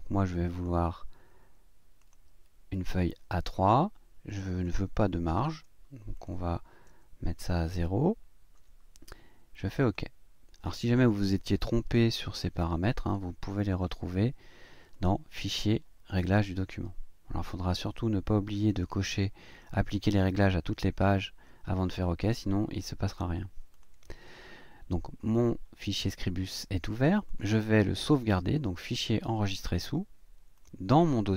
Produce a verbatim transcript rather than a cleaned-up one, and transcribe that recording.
moi je vais vouloir une feuille A trois, je ne veux pas de marge, donc on va mettre ça à zéro. Je fais OK. Alors si jamais vous étiez trompé sur ces paramètres, hein, vous pouvez les retrouver dans Fichier, Réglages du document. Alors il faudra surtout ne pas oublier de cocher Appliquer les réglages à toutes les pages avant de faire OK, sinon il ne se passera rien. Donc mon fichier Scribus est ouvert, je vais le sauvegarder, donc Fichier enregistré sous, dans mon dossier.